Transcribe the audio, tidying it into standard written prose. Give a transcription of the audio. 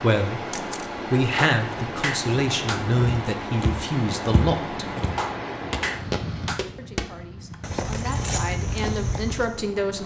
Well, we have the consolation of knowing that he refused the lot. Parties on that side and the interrupting those